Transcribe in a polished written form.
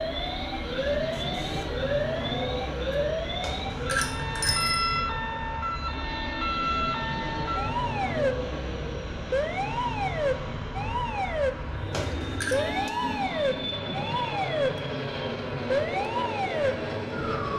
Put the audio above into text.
(no speech)